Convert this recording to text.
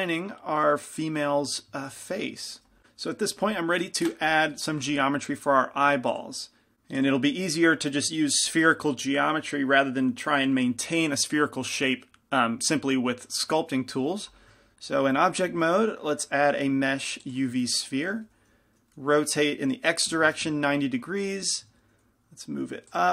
designing our female's face. So at this point, I'm ready to add some geometry for our eyeballs. And it'll be easier to just use spherical geometry rather than try and maintain a spherical shape simply with sculpting tools. So in object mode, let's add a mesh UV sphere. Rotate in the X direction 90 degrees. Let's move it up.